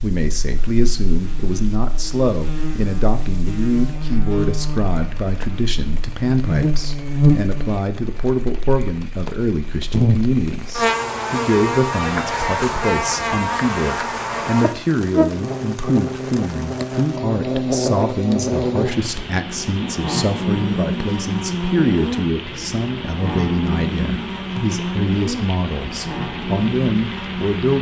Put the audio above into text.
we may safely assume it was not slow in adopting the rude keyboard ascribed by tradition to panpipes and applied to the portable organ of early Christian communities. He gave the thumb its proper place on the keyboard and materially improved fingering. Who art softens the harshest accents of suffering by placing superior to it some elevating idea. His earliest models, on them, were built